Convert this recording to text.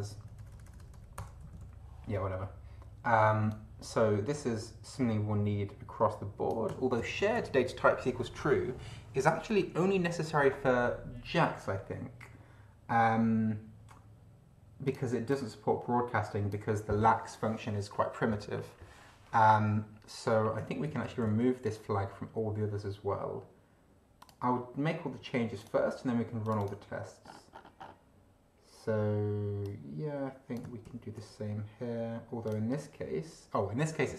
yeah, whatever. So this is something we'll need across the board, although shared data types equals true is actually only necessary for JAX, I think, because it doesn't support broadcasting because the lax function is quite primitive. So I think we can actually remove this flag from all the others as well. I would make all the changes first and then we can run all the tests. So yeah, I think we can do the same here, although in this case, it's